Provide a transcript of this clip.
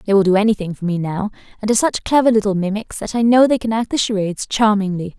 They will do anything for me now, and are such clever little mimics that I know they can act the charades charmingly.